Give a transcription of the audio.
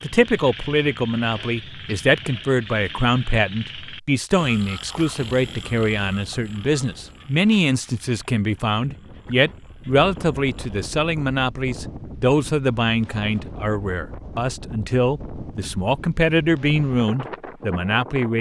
The typical political monopoly is that conferred by a crown patent, bestowing the exclusive right to carry on a certain business. Many instances can be found, yet, relatively to the selling monopolies, those of the buying kind are rare. Until the small competitor being ruined, the monopoly